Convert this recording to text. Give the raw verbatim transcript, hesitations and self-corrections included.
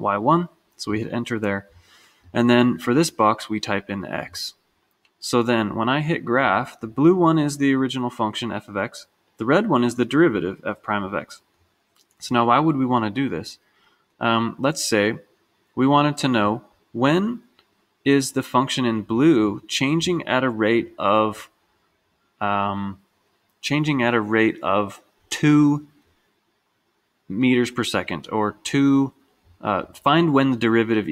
y one. So we hit enter there. And then for this box, we type in x. So then when I hit graph, the blue one is the original function f of x. The red one is the derivative f prime of x. So now why would we want to do this? Um, let's say we wanted to know when is the function in blue changing at a rate of um, changing at a rate of two meters per second, or two. Uh, find when the derivative